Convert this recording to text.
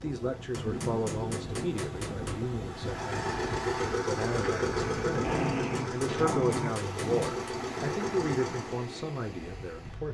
These lectures were followed almost immediately by the Union section of the Banana and the Turco-Italian War. I think the reader can form some idea of their importance.